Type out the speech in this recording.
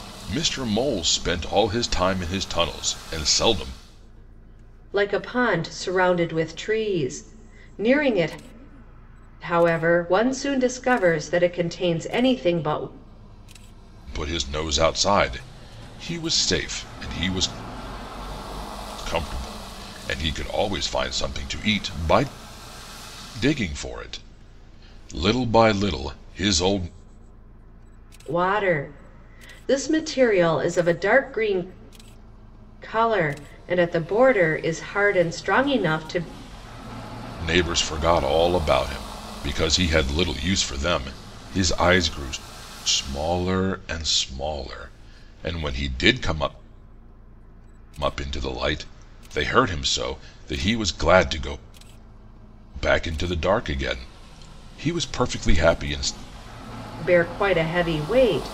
Mr. Mole spent all his time in his tunnels, and seldom. Like a pond surrounded with trees. Nearing it, however, one soon discovers that it contains anything but. Put his nose outside. He was safe, and he was comfortable, and he could always find something to eat by digging for it. Little by little, his old water. This material is of a dark green color, and at the border is hard and strong enough to. Neighbors forgot all about him, because he had little use for them. His eyes grew smaller and smaller, and when he did come up into the light, they hurt him so that he was glad to go back into the dark again. He was perfectly happy and bear quite a heavy weight.